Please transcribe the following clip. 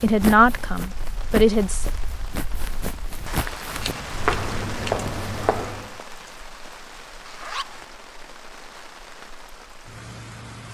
It had not come, but it had...